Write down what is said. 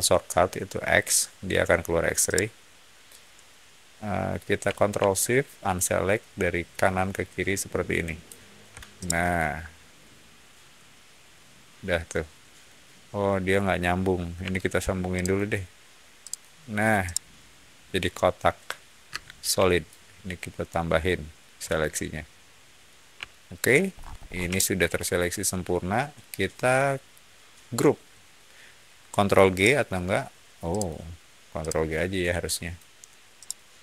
shortcut itu X, dia akan keluar X-ray. Kita Ctrl Shift unselect dari kanan ke kiri seperti ini. Nah, udah tuh. Oh, dia nggak nyambung. Ini kita sambungin dulu deh. Nah, jadi kotak solid. Ini kita tambahin seleksinya. Oke, ini sudah terseleksi sempurna. Kita grup. Ctrl G atau enggak? Oh, Ctrl G aja ya harusnya.